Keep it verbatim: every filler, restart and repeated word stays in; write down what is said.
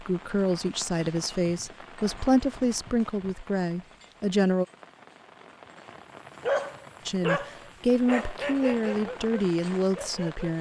grew curls each side of his face, was plentifully sprinkled with gray. A general chin gave him a peculiarly dirty and loathsome appearance.